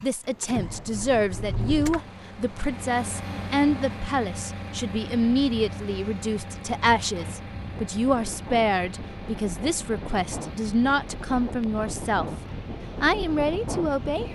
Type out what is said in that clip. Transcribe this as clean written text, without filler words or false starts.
This attempt deserves that you, the princess, and the palace should be immediately reduced to ashes. But you are spared because this request does not come from yourself. I am ready to obey